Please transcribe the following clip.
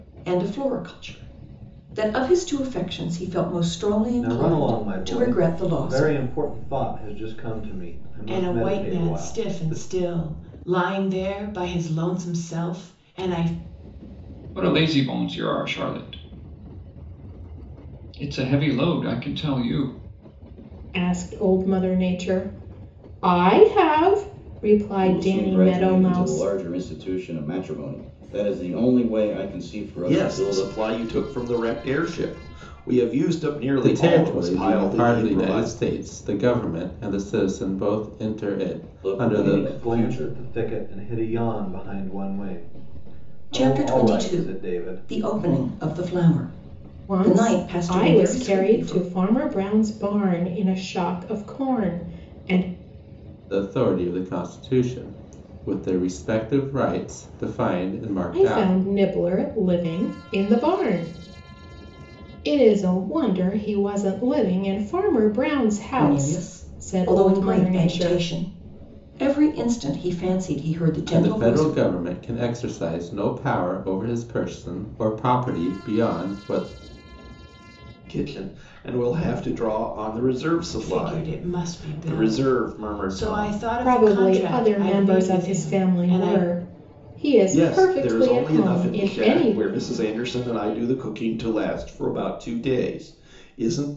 and of floriculture. That of his two affections he felt most strongly inclined to regret the loss. A very important thought has just come to me. And a white man, stiff and still, lying there by his lonesome self, and I... What a lazy bones you are, Charlotte. It's a heavy load, I can tell you. Asked Old Mother Nature. I have, replied Danny Meadow Mouse. To the larger institution of matrimony. That is the only way I can see for us. Yes, the supply you took from the wrecked airship. We have used up nearly all of the piled part of the United States. The government and the citizen both enter it under the glanced at the thicket and hit a yawn behind one way. Chapter 22. Right, David. The opening of the flower. Once, the night passed I was carried to Farmer Brown's barn in a shock of corn, and the authority of the Constitution, with their respective rights defined and marked out. I found Nibbler living in the barn. It is a wonder he wasn't living in Farmer Brown's house, said Old Mother Nature. Every instant he fancied he heard the gentle voice. And the federal government can exercise no power over his person or property beyond what kitchen, and we'll have to draw on the reserve supply. Figured it must be Bill. The reserve, murmured Tom. So I thought probably other members of his family were. He is perfectly at home in any. Where Mrs. Anderson and I do the cooking to last for about 2 days. Isn't